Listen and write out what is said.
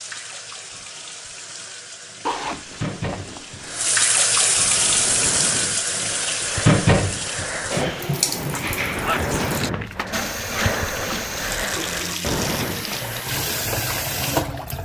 (no speech)